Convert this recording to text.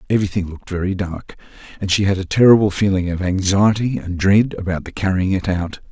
Everything looked very dark, and she had a terrible feeling of anxiety and dread about the carrying it out.